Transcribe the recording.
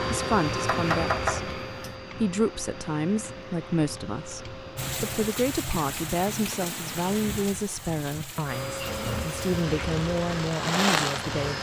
His front is convex. He droops at times, like most of us. But for the greater part, he bears himself as valiantly as a sparrow. And Stephen became more and more uneasy as the day